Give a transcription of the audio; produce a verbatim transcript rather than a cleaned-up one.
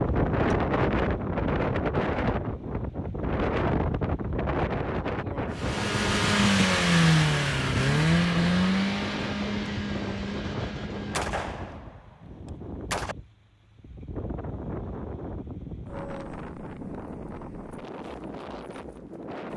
(no speech)